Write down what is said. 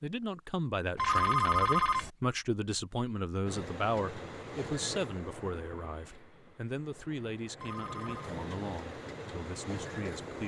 They did not come by that train, however, much to the disappointment of those at the Bower. It was 7 before they arrived, and then the 3 ladies came out to meet them on the lawn, till this mystery is clear.